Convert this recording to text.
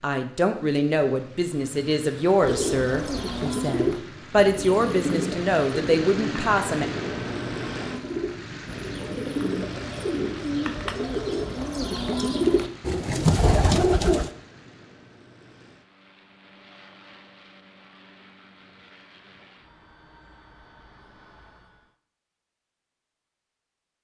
"I don't really know what business it is of yours, sir," he said, "but it's your business to know that they wouldn't pass a man."